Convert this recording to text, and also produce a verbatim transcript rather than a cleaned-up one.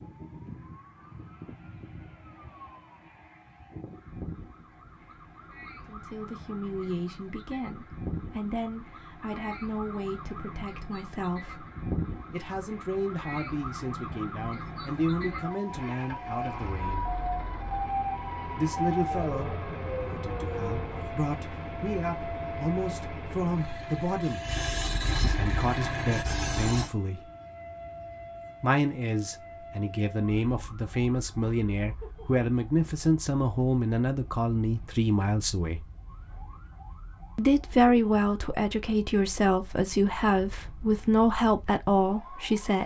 Until the humiliation began, and then I'd have no way to protect myself. It hasn't rained hardly since we came down, and they only come in to land out of the rain. This little fellow, pointing to Hal, brought me up almost from the bottom and caught his breath painfully. Mine is, and he gave the name of the famous millionaire who had a magnificent summer home in another colony three miles away. You did very well to educate yourself as you have, with no help at all, she said.